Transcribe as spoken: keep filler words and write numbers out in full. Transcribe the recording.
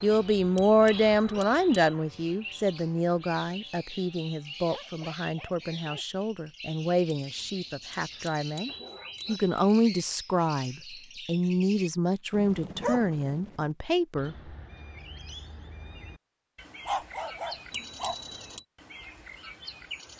"You'll be more damned when I'm done with you," said the Nilghai, upheaving his bulk from behind Torpenhow's shoulder and waving a sheaf of half-dry mangoes. "You can only describe, and you need as much room to turn in on paper."